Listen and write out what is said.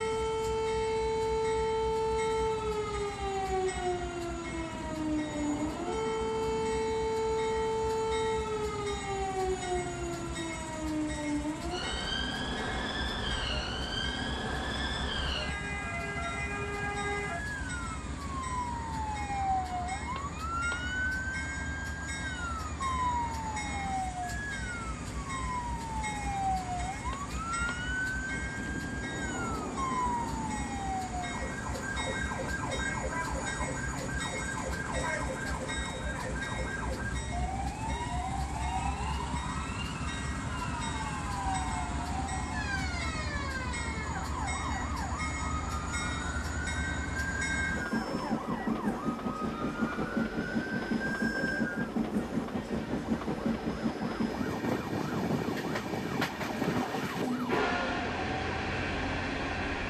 (no speech)